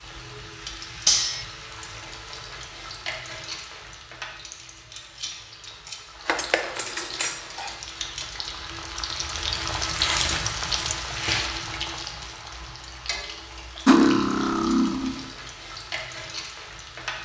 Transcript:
(no speech)